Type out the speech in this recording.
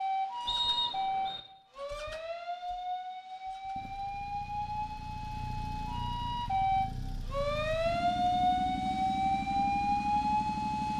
(no speech)